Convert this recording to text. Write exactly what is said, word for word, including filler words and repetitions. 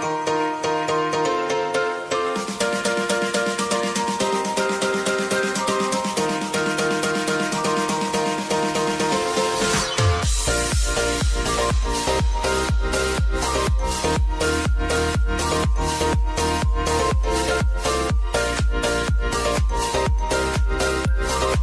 (no speech)